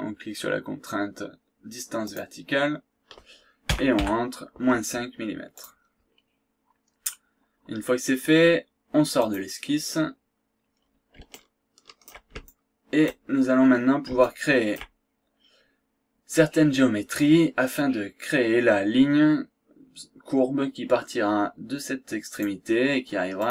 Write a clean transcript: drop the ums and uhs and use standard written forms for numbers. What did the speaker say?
On clique sur la contrainte distance verticale et on entre -5 mm. Une fois que c'est fait, on sort de l'esquisse et nous allons maintenant pouvoir créer certaines géométries afin de créer la ligne courbe qui partira de cette extrémité et qui arrivera